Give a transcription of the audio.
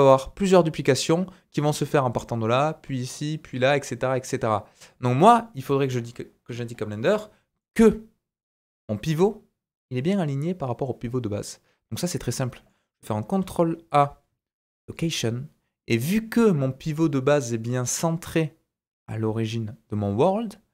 avoir plusieurs duplications qui vont se faire en partant de là, puis ici, puis là, etc. etc. Donc moi, il faudrait que j'indique à Blender que mon pivot, il est bien aligné par rapport au pivot de base. Donc ça, c'est très simple. Je vais faire un CTRL-A, Location, et vu que mon pivot de base est bien centré à l'origine de mon world,